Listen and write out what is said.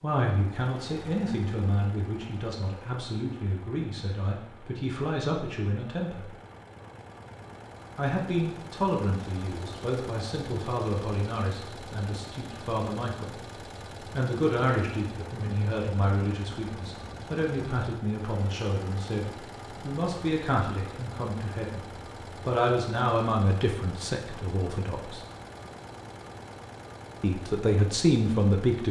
"Why, he cannot say anything to a man with which he does not absolutely agree," said I, "but he flies up at you in a temper." I had been tolerantly used both by simple Father Apollinaris and astute Father Michael, and the good Archdeacon, when he heard of my religious weakness, had only patted me upon the shoulder and said, "You must be a Catholic and come to heaven." But I was now among a different sect of Orthodox. That they had seen from the Pic